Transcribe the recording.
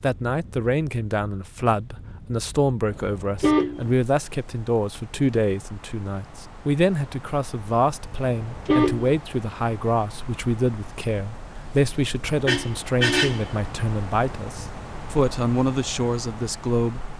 That night the rain came down in a flood, and a storm broke over us, and we were thus kept indoors for 2 days and 2 nights. We then had to cross a vast plain, and to wade through the high grass, which we did with care, lest we should tread on some strange thing that might turn and bite us. Foot on one of the shores of this globe,